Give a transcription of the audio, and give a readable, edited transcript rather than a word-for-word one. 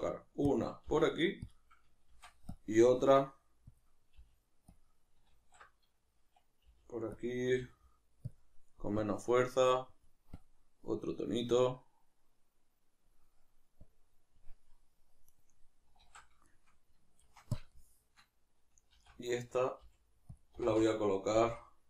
colocar una por aquí y otra por aquí con menos fuerza, otro tonito. Y esta la voy a colocar